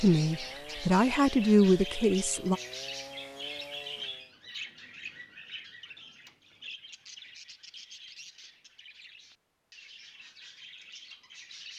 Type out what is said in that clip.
to me that I had to do with a case like...